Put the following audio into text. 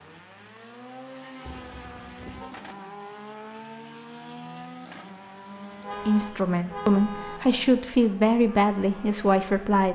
Instrument. I should feel very badly, his wife replied.